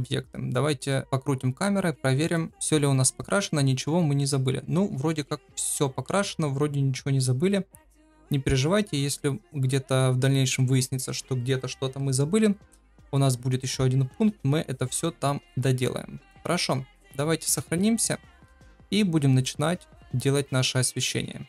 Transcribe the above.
объекты. Давайте покрутим камерой, проверим, все ли у нас покрашено, ничего мы не забыли. Ну, вроде как все покрашено, вроде ничего не забыли. Не переживайте, если где-то в дальнейшем выяснится, что где-то что-то мы забыли, у нас будет еще один пункт, мы это все там доделаем. Хорошо, давайте сохранимся и будем начинать делать наше освещение.